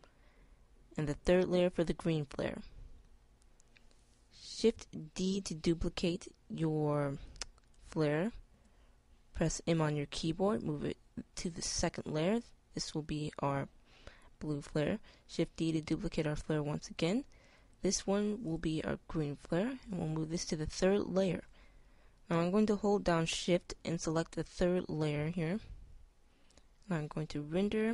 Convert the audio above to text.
and the third layer for the green flare. Shift D to duplicate your flare. Press M on your keyboard, move it to the second layer. This will be our blue flare. Shift D to duplicate our flare once again. This one will be our green flare, and we'll move this to the third layer. Now I'm going to hold down Shift and select the third layer here. And I'm going to render